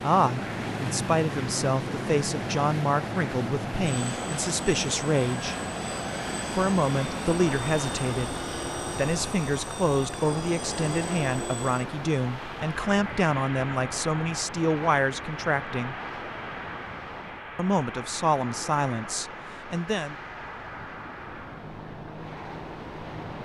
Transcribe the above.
Ah! In spite of himself, the face of John Mark wrinkled with pain and suspicious rage. For a moment, the leader hesitated. Then his fingers closed over the extended hand of Ronicky Doon and clamped down on them like so many steel wires contracting. A moment of solemn silence, and then